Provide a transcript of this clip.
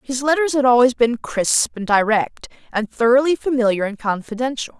His letters had always been crisp and direct, and thoroughly familiar and confidential.